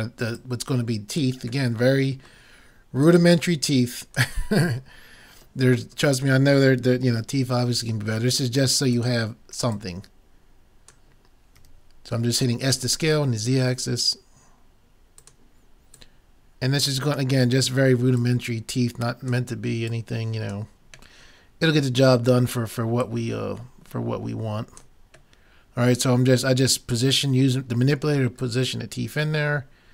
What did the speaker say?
what's going to be teeth. Again, very rudimentary teeth. Trust me, I know they're teeth obviously can be better. This is just so you have something. So I'm just hitting S to scale on the Z-axis. And this is going, again, just very rudimentary teeth, not meant to be anything, It'll get the job done for what we want. All right, so I just position using the manipulator to position the teeth in there.